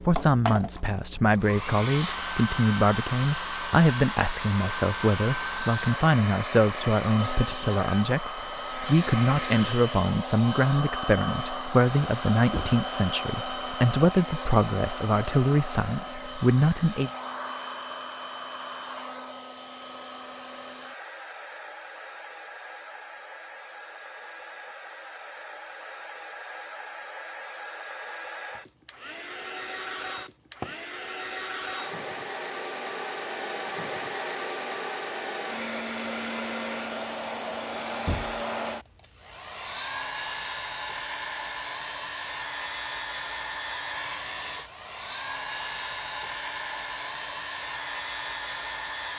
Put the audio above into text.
For some months past, my brave colleagues, continued Barbicane, I have been asking myself whether, while confining ourselves to our own particular objects, we could not enter upon some grand experiment worthy of the 19th century, and whether the progress of artillery science would not enable